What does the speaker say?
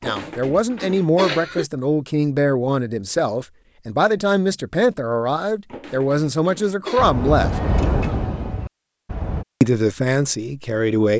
Now, there wasn't any more breakfast than old King Bear wanted himself, and by the time Mr. Panther arrived, there wasn't so much as a crumb left. To the fancy carried away